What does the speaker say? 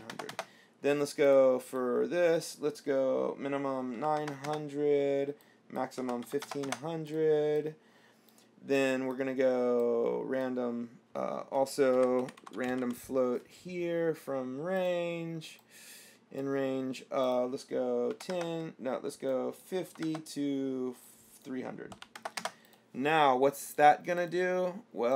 900. Then let's go for this. Let's go minimum 900, maximum 1500. Then we're going to go random, also random float here from range. In range, let's go 10, no, let's go 50 to 300. Now, what's that going to do? Well,